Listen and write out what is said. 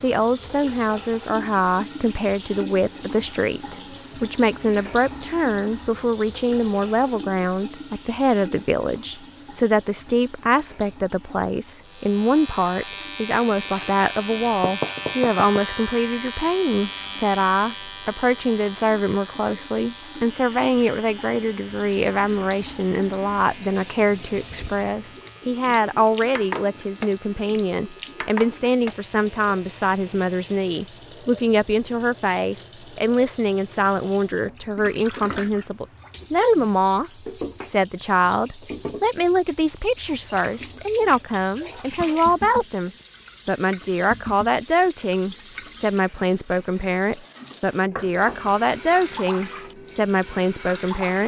The old stone houses are high compared to the width of the street, which makes an abrupt turn before reaching the more level ground at the head of the village, so that the steep aspect of the place in one part is almost like that of a wall. "You have almost completed your painting," said I, approaching to observe it more closely, and surveying it with a greater degree of admiration and delight than I cared to express. He had already left his new companion, and been standing for some time beside his mother's knee, looking up into her face, and listening in silent wonder to her incomprehensible. "No, Mamma," said the child. "Let me look at these pictures first, and then I'll come and tell you all about them." "But my dear, I call that doting," said my plain-spoken parent.